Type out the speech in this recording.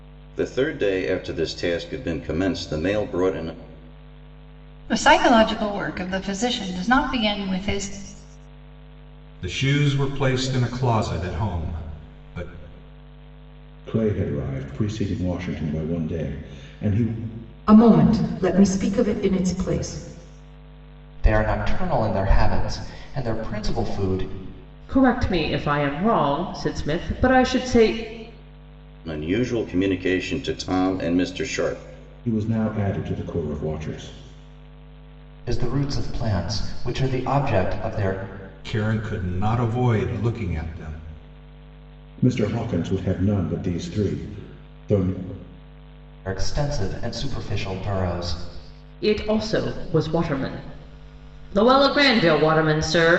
The third day after this task had been commenced, the male brought in The psychological work of the physician does not begin with his... The shoes were placed in a closet at home, but... Clay had arrived, preceding Washington by 1 day, and he... A moment. Let me speak of it in its place. They are nocturnal in their habits, and their principal food... Correct me if I am wrong, said Smith, but I should say... An unusual communication to Tom and Mr. Sharp. He was now added to the Corps of Watchers. Is the roots of plants, which are the object of their... Karen could not avoid looking at them. Mr. Hawkins would have none but these three, though... Are extensive and superficial burrows. It also was Waterman. Luella Granville Waterman, sir.